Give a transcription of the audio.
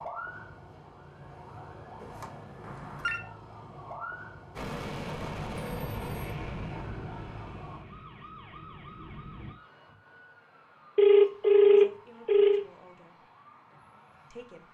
Taken.